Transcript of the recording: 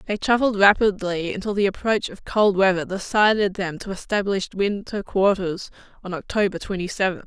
They travelled rapidly until the approach of cold weather decided them to establish winter quarters on October 27th.